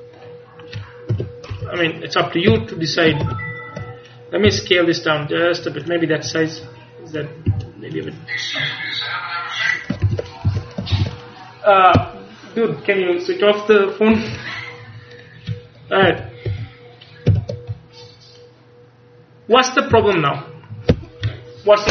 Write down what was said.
I mean, it's up to you to decide. Let me scale this down just a bit. Maybe that size is that maybe a bit. Dude, can you switch off the phone? Alright. What's the problem now? What's the